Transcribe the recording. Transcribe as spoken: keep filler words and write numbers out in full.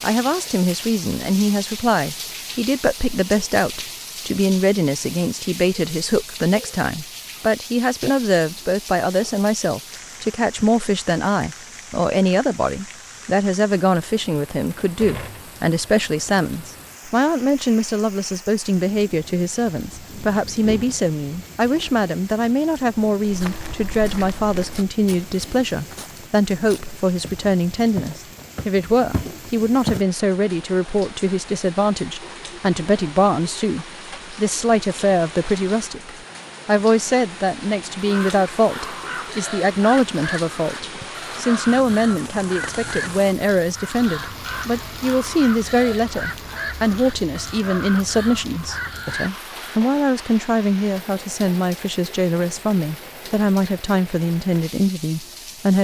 I have asked him his reason, and he has replied, he did but pick the best out, to be in readiness against he baited his hook the next time. But he has been observed, both by others and myself, to catch more fish than I, or any other body, that has ever gone a-fishing with him, could do, and especially salmons. My aunt mentioned Mister Lovelace's boasting behaviour to his servants. Perhaps he may be so mean. I wish, madam, that I may not have more reason to dread my father's continued displeasure, than to hope for his returning tenderness. If it were, he would not have been so ready to report to his disadvantage, and to Betty Barnes too, this slight affair of the pretty rustic. I've always said that next to being without fault is the acknowledgment of a fault, since no amendment can be expected where an error is defended. But you will see in this very letter, and haughtiness even in his submissions. Better. And while I was contriving here how to send my officious jailoress from me, that I might have time for the intended interview,